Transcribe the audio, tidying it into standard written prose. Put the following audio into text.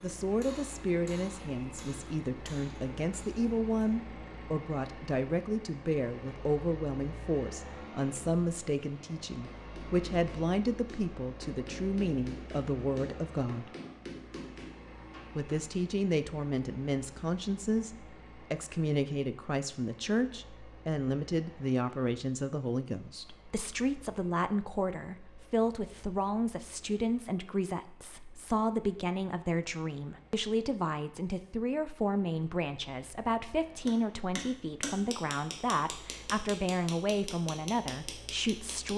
The sword of the Spirit in his hands was either turned against the evil one or brought directly to bear with overwhelming force on some mistaken teaching, which had blinded the people to the true meaning of the Word of God. With this teaching, they tormented men's consciences, excommunicated Christ from the church, and limited the operations of the Holy Ghost. The streets of the Latin Quarter, filled with throngs of students and grisettes, saw the beginning of their dream. It usually divides into 3 or 4 main branches, about 15 or 20 feet from the ground that, after bearing away from one another, shoot straight